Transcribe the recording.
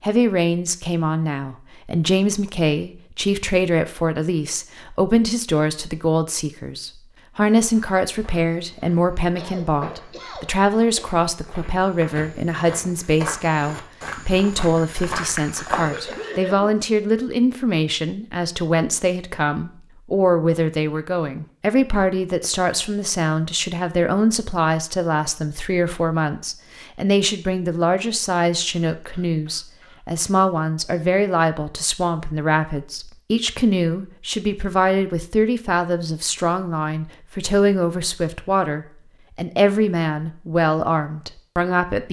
Heavy rains came on now, and James Mackay, chief trader at Fort Ellice, opened his doors to the gold seekers. Harness and carts repaired and more pemmican bought, the travelers crossed the Qu'Appelle River in a Hudson's Bay scow, paying toll of 50 cents a cart. They volunteered little information as to whence they had come or whither they were going. Every party that starts from the Sound should have their own supplies to last them 3 or 4 months, and they should bring the largest sized Chinook canoes, as small ones are very liable to swamp in the rapids. Each canoe should be provided with 30 fathoms of strong line for towing over swift water, and every man well armed. Sprung up at